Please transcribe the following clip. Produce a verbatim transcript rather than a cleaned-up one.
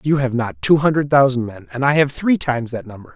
You have not two hundred thousand men, and I have three times that number.